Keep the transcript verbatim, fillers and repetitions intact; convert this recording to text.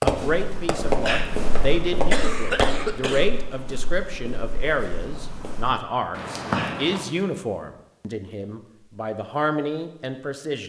a great piece of work. They did beautifully. The rate of description of areas, not arcs, is uniformed in him by the harmony and precision